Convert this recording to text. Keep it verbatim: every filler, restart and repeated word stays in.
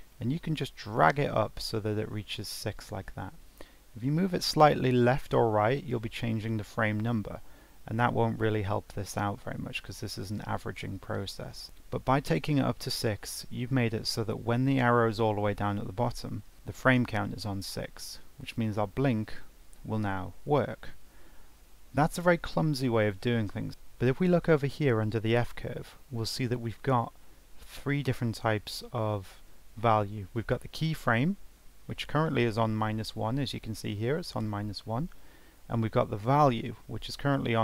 and you can just drag it up so that it reaches six like that. If you move it slightly left or right, you'll be changing the frame number, and that won't really help this out very much because this is an averaging process. But by taking it up to six, you've made it so that when the arrow is all the way down at the bottom, the frame count is on six, which means our blink will now work. That's a very clumsy way of doing things, but if we look over here under the F-curve, we'll see that we've got three different types of value. We've got the keyframe, which currently is on minus one, as you can see here, it's on minus one, and we've got the value, which is currently on